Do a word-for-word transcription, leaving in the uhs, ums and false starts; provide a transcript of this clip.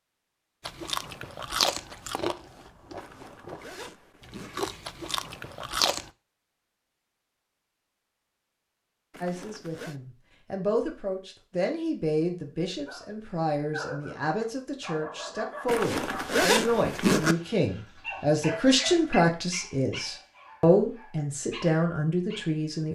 Rises with him, and both approached. Then he bade the bishops and priors and the abbots of the church step forward and anoint the new king, as the Christian practice is. Go and sit down under the trees in the